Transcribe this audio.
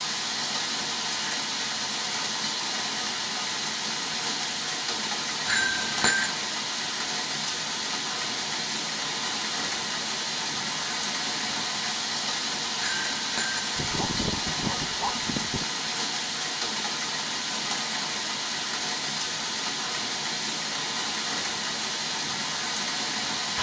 (no speech)